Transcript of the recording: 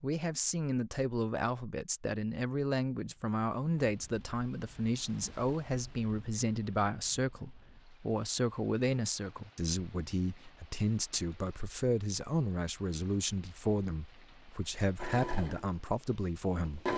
We have seen in the table of alphabets that in every language from our own day to the time of the Phoenicians, O has been represented by a circle, or a circle within a circle. This is what he attended to, but preferred his own rash resolution before them, which have happened unprofitably for him.